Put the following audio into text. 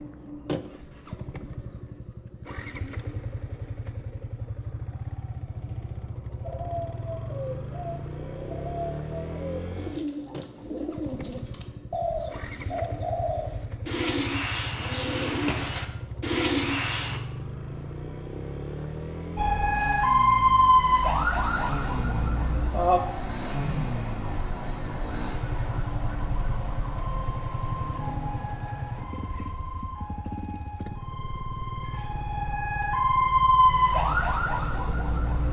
(no speech)